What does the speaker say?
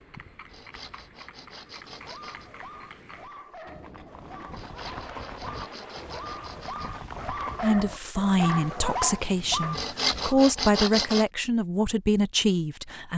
And a fine intoxication, caused by the recollection of what had been achieved